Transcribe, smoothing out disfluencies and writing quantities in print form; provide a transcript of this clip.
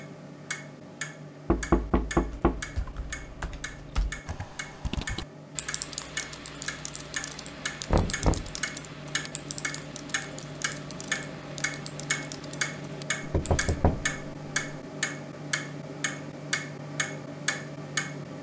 (no speech)